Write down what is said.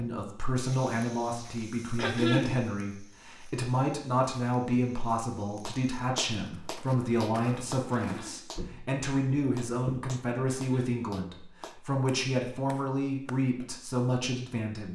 of personal animosity between him and Henry, it might not now be impossible to detach him from the alliance of France and to renew his own confederacy with England, from which he had formerly reaped so much advantage.